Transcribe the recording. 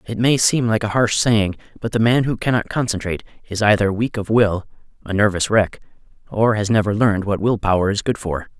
It may seem like a harsh saying, but the man who cannot concentrate is either weak of will, a nervous wreck, or has never learned what willpower is good for.